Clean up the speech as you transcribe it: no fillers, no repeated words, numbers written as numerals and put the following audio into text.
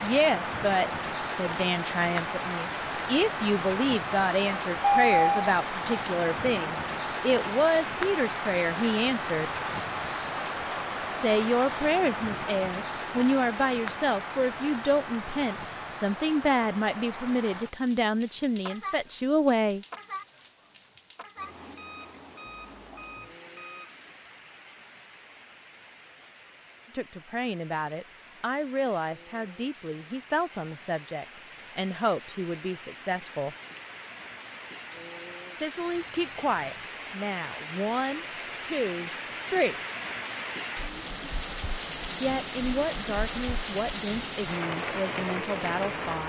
Yes, but, said Dan triumphantly, if you believe God answers prayers about particular things, it was Peter's prayer he answered. Say your prayers, Miss Eyre, when you are by yourself, for if you don't repent, something bad might be permitted to come down the chimney and fetch you away. Took to praying about it, I realized how deeply he felt on the subject, and hoped he would be successful. Cicely, keep quiet. Now, 1, 2, 3. Yet in what darkness, what dense ignorance was the mental battle fought?